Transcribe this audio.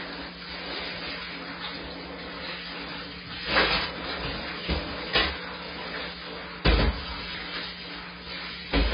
(no speech)